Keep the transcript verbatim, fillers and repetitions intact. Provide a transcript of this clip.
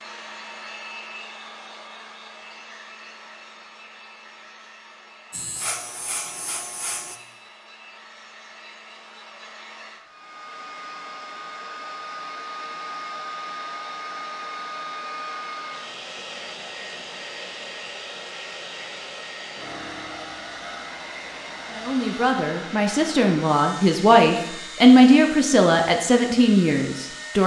Only brother, my sister-in-law, his wife, and my dear Priscilla at seventeen years.